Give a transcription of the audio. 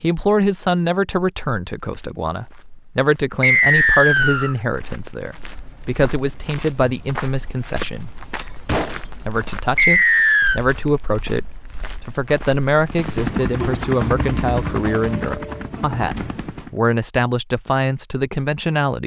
He implored his son never to return to Costaguana, never to claim any part of his inheritance there, because it was tainted by the infamous concession. Never to touch it, never to approach it, to forget that America existed and pursue a mercantile career in Europe, were an established defiance to the conventionalities